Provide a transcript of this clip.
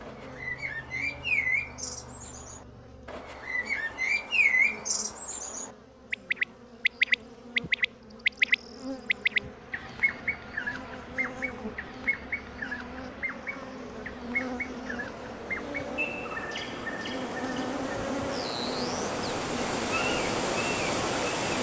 (no speech)